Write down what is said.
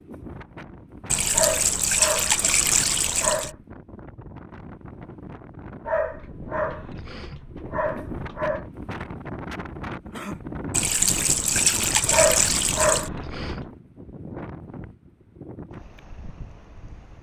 (no speech)